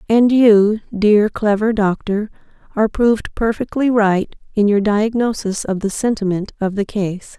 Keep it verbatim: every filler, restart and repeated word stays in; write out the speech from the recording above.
And you, dear clever doctor, are proved perfectly right in your diagnosis of the sentiment of the case.